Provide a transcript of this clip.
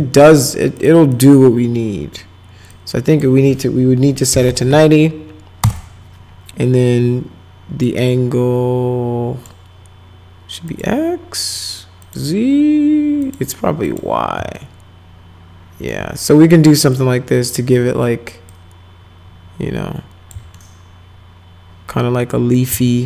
it'll do what we need. So I think we would need to set it to 90, and then the angle should be X, Z, it's probably Y. Yeah, so we can do something like this to give it like, you know, kind of like a leafy